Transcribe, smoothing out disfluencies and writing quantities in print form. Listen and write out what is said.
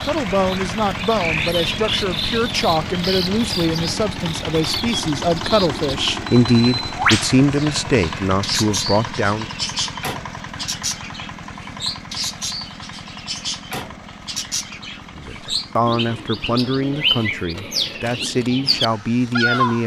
Cuttlebone is not bone, but a structure of pure chalk embedded loosely in the substance of a species of cuttlefish. Indeed, it seemed a mistake not to have brought down... Gone after plundering the country, that city shall be the enemy